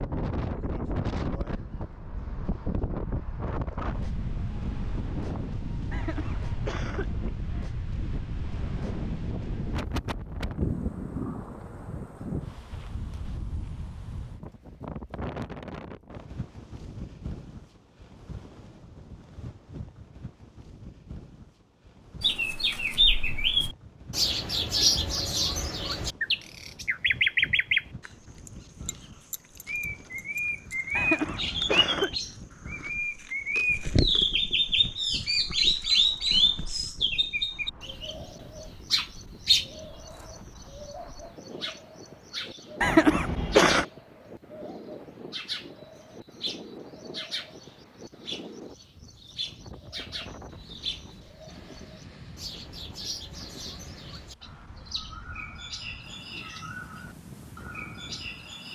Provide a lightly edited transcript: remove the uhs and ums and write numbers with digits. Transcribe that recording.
(no speech)